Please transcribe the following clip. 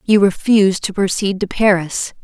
You refused to proceed to Paris.